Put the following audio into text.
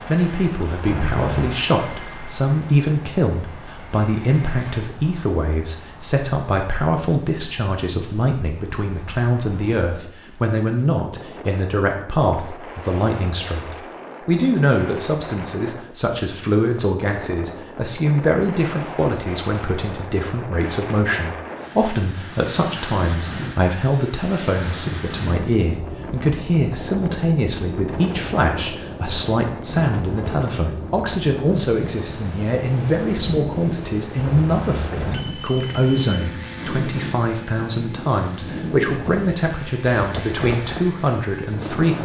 Many people have been powerfully shocked, some even killed, by the impact of ether waves set up by powerful discharges of lightning between the clouds and the Earth when they were not in the direct path of the lightning stroke. We do know that substances, such as fluids or gases, assume very different qualities when put into different rates of motion. Often, at such times, I have held the telephone receiver to my ear and could hear simultaneously with each flash a slight sound in the telephone. Oxygen also exists in the air in very small quantities in another form called ozone, 25,000 times, which will bring the temperature down to between 200 and 300